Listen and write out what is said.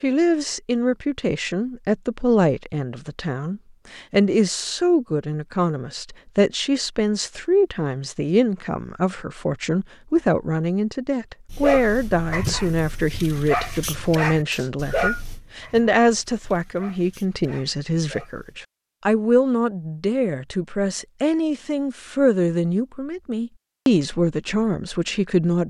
She lives in reputation at the polite end of the town, and is so good an economist that she spends 3 times the income of her fortune without running into debt. Ware died soon after he writ the before-mentioned letter, and as to Thwackum, he continues at his vicarage. I will not dare to press anything further than you permit me. These were the charms which he could not